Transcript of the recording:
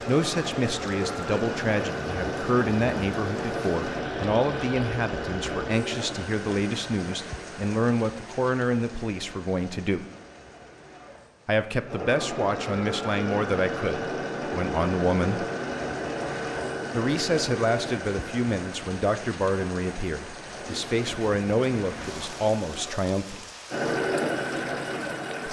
No such mystery as the double tragedy had occurred in that neighborhood before, and all of the inhabitants were anxious to hear the latest news and learn what the coroner and the police were going to do. "I have kept the best watch on Miss Langmore that I could," went on the woman. The recess had lasted but a few minutes when Dr. Barton reappeared. His face wore a knowing look that was almost triumphant.